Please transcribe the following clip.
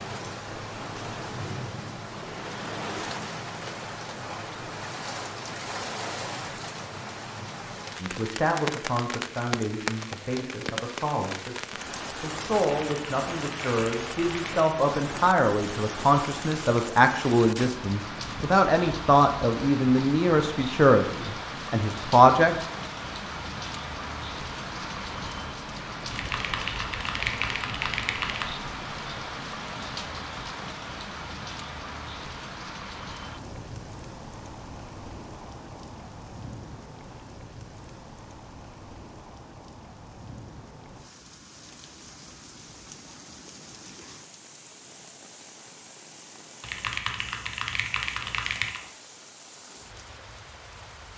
To establish upon such foundations the basis of a solid, the soul, which nothing disturbs, gives itself up entirely to the consciousness of its actual existence, without any thought of even the nearest futurity, and his project